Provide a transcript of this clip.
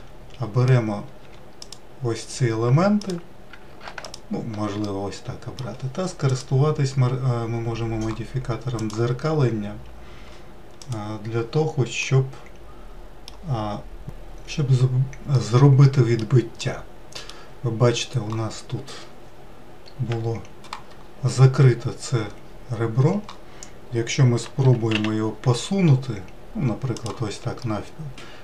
Беремо ось ці елементи, ну, можливо ось так обрати, та скористуватись ми можемо модифікатором дзеркалення для того, щоб зробити відбиття. Ви бачите, у нас тут було закрите це ребро. Якщо ми спробуємо його посунути, ну, наприклад, ось так навпіл,